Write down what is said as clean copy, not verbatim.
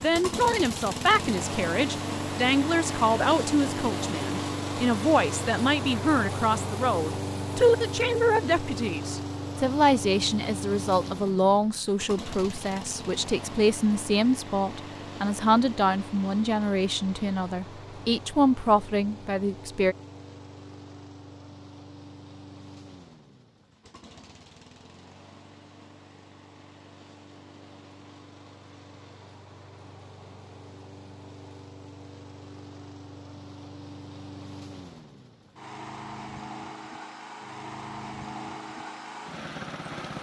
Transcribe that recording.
Then, throwing himself back in his carriage, Danglars called out to his coachman, in a voice that might be heard across the road, "To the Chamber of Deputies!" Civilization is the result of a long social process which takes place in the same spot and is handed down from one generation to another, each one profiting by the experience.